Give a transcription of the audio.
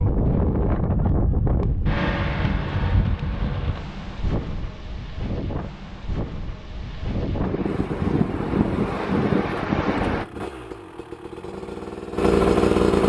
(no speech)